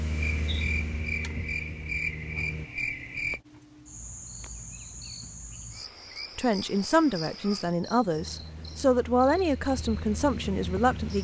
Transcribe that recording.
Trench in some directions than in others, so that while any accustomed consumption is reluctantly